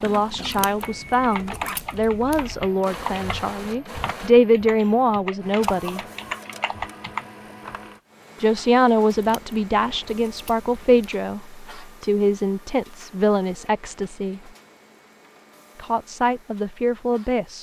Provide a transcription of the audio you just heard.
The lost child was found. There was a Lord Clancharlie. David Dirry-Moir was a nobody. Josiana was about to be dashed against Barkilphedro, to his intense villainous ecstasy. Caught sight of the fearful abyss